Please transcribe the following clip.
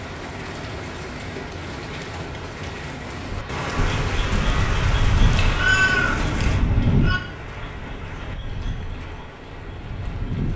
(no speech)